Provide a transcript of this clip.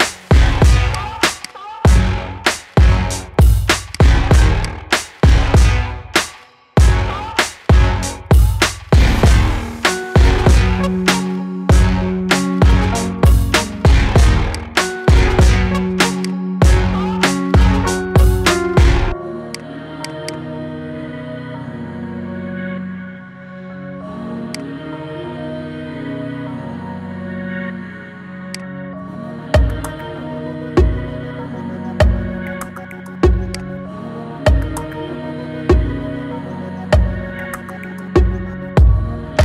(no speech)